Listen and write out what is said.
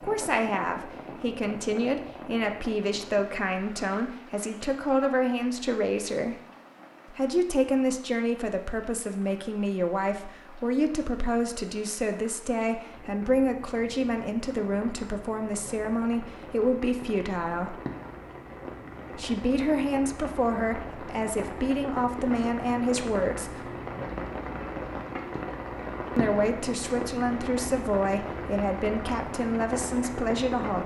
"Of course I have," he continued, in a peevish though kind tone, as he took hold of her hands to raise her. "Had you taken this journey for the purpose of making me your wife, were you to propose to do so this day, and bring a clergyman into the room to perform the ceremony, it would be futile." She beat her hands before her, as if beating off the man and his words. On their way to Switzerland through Savoy, it had been Captain Levison's pleasure to halt